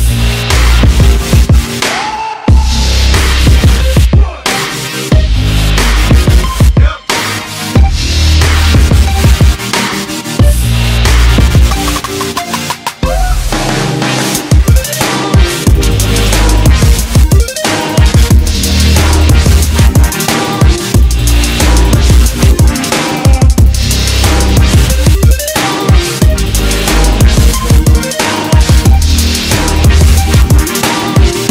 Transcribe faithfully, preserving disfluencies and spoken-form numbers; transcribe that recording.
(no speech)